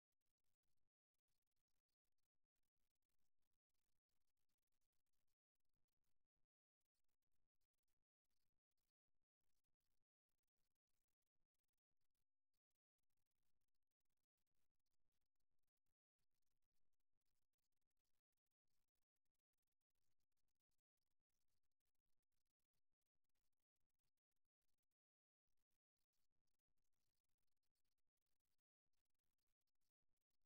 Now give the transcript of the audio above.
(no speech)